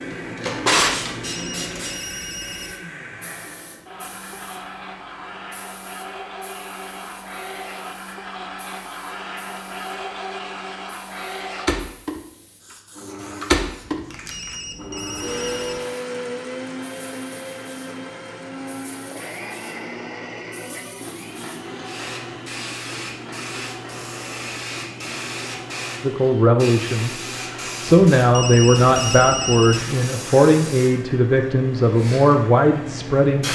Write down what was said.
Revolution. So now they were not backward in affording aid to the victims of a more widespreading